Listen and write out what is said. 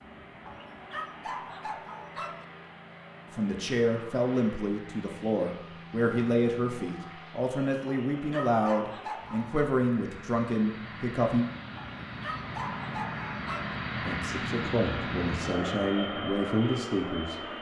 From the chair fell limply to the floor, where he lay at her feet, alternately weeping aloud and quivering with drunken, hiccoughing. At 6 o'clock, when the sunshine rifled the sleepers,